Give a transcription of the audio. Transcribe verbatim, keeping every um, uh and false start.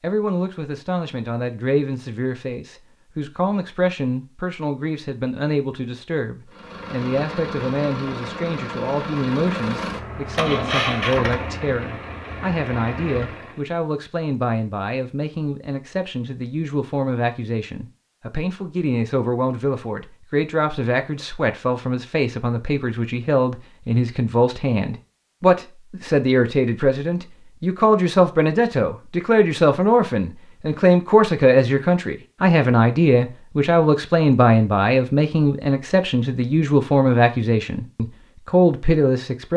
Everyone looked with astonishment on that grave and severe face, whose calm expression personal griefs had been unable to disturb, and the aspect of a man who was a stranger to all human emotions excited something very like terror. I have an idea, which I will explain by and by, of making an exception to the usual form of accusation. A painful giddiness overwhelmed Villefort. Great drops of acrid sweat fell from his face upon the papers which he held in his convulsed hand. "What," said the irritated president, "you called yourself Benedetto, declared yourself an orphan, and claimed Corsica as your country. I have an idea, which I will explain by and by, of making an exception to the usual form of accusation." Cold, pitiless expression